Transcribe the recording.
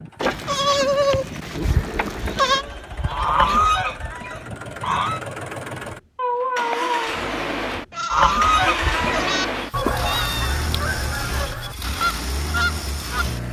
(no speech)